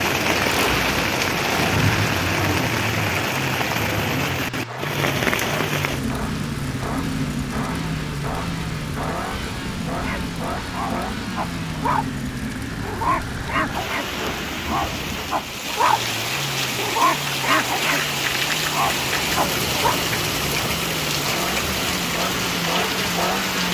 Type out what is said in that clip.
(no speech)